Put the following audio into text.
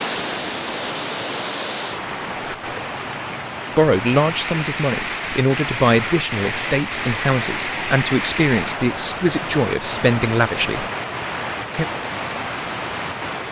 borrowed large sums of money in order to buy additional estates and houses and to experience the exquisite joy of spending lavishly.